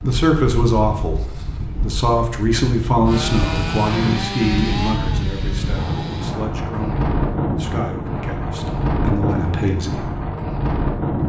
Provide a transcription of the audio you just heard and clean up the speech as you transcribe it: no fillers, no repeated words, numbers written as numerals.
The surface was awful. The soft, recently fallen snow clogging the ski and runners at every step, sludge groaning, the sky overcast, and the land hazy.